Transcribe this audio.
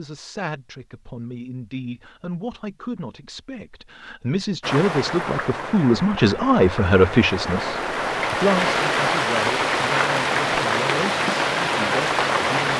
is a sad trick upon me indeed, and what I could not expect, and Mrs. Jervis looked like a fool as much as I for her officiousness. At last I got away,